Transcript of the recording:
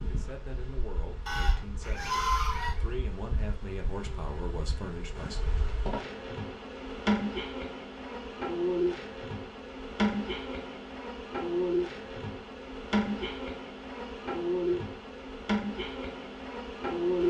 It said that in the world, in 1870, 3.5 million horsepower was furnished by steam.